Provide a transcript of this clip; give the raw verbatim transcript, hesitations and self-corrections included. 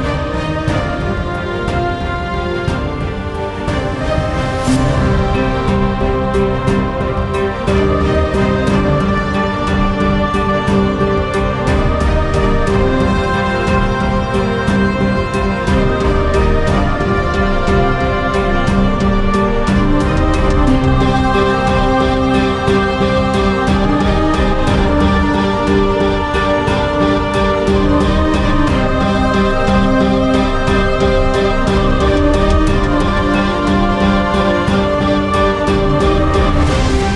(no speech)